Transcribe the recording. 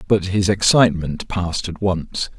but his excitement passed at once.